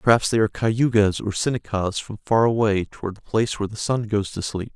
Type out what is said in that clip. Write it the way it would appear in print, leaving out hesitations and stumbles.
Perhaps they are cayugas or senecas from far away toward the place where the sun goes to sleep.